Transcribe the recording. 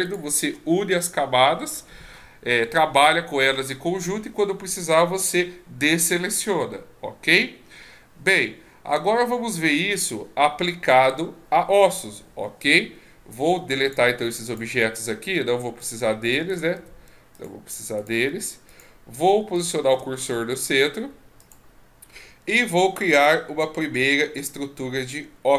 você une as camadas, trabalha com elas em conjunto e quando precisar você deseleciona, ok? Bem, agora vamos ver isso aplicado a ossos, ok? Vou deletar então esses objetos aqui, não vou precisar deles, né? Não vou precisar deles. Vou posicionar o cursor no centro e vou criar uma primeira estrutura de ossos.